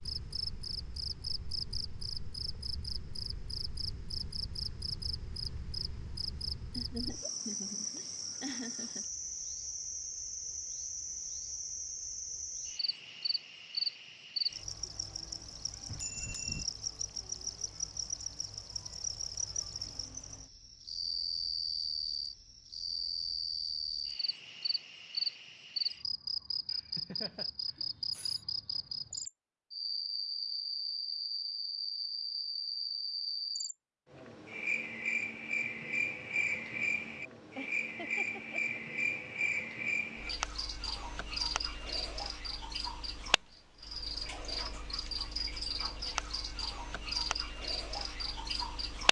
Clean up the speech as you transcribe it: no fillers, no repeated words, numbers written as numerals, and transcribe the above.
(no speech)